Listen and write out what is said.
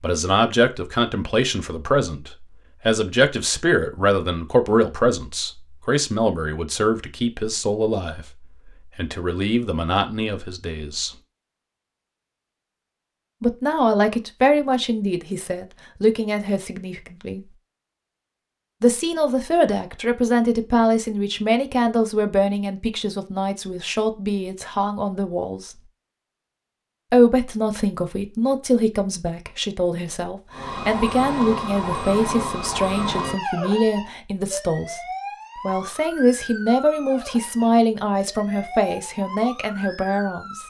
but as an object of contemplation for the present, as objective spirit rather than corporeal presence, Grace Melbury would serve to keep his soul alive and to relieve the monotony of his days. "But now I like it very much indeed," he said, looking at her significantly. The scene of the third act represented a palace in which many candles were burning and pictures of knights with short beards hung on the walls. "Oh, better not think of it, not till he comes back," she told herself, and began looking at the faces, some strange and some familiar, in the stalls. While saying this, he never removed his smiling eyes from her face, her neck and her bare arms.